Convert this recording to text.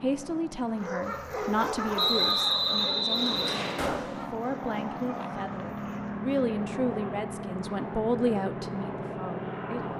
hastily telling her not to be a goose, and it was only 4 blanketed, feathered, really and truly redskins went boldly out to meet the foe.